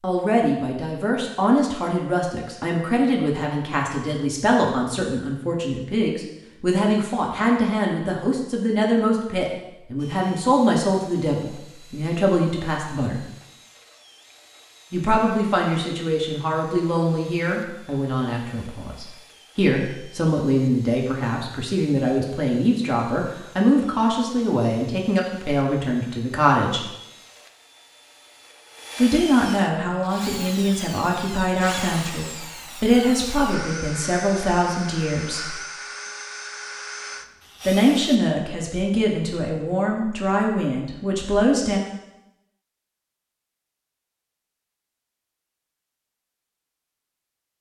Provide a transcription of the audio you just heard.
Already, by diverse, honest-hearted rustics, I am credited with having cast a deadly spell upon certain unfortunate pigs, with having fought hand-to-hand with the hosts of the nethermost pit, and with having sold my soul to the devil. May I trouble you to pass the butter? You probably find your situation horribly lonely here, I went on after a pause. Here, somewhat late in the day perhaps, perceiving that I was playing eavesdropper, I moved cautiously away and taking up the pail returned to the cottage. We do not know how long the Indians have occupied our country, but it has probably been several thousand years. The name Chinook has been given to a warm, dry wind which blows down